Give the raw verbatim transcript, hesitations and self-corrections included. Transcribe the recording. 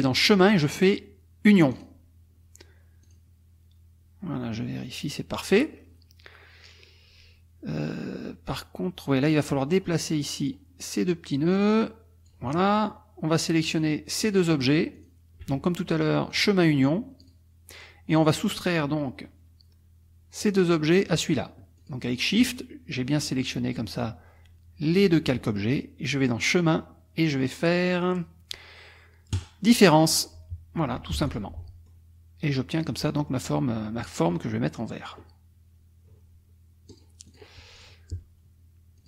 dans chemin et je fais union. Voilà, je vérifie, c'est parfait. Euh, par contre, ouais, là il va falloir déplacer ici ces deux petits nœuds. Voilà, on va sélectionner ces deux objets. Donc comme tout à l'heure, chemin union. Et on va soustraire donc ces deux objets à celui-là. Donc avec Shift, j'ai bien sélectionné comme ça les deux calques objets. Et je vais dans chemin et je vais faire différence. Voilà, tout simplement. Et j'obtiens comme ça donc ma forme, ma forme que je vais mettre en vert.